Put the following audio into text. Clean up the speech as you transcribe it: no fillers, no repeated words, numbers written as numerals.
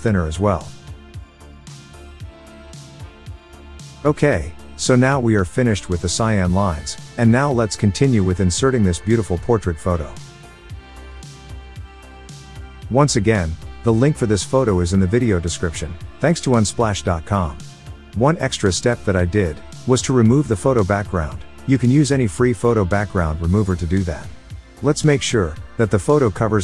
thinner as well. Okay, so now we are finished with the cyan lines, and now let's continue with inserting this beautiful portrait photo. Once again, the link for this photo is in the video description, thanks to Unsplash.com. One extra step that I did was to remove the photo background. You can use any free photo background remover to do that. Let's make sure that the photo covers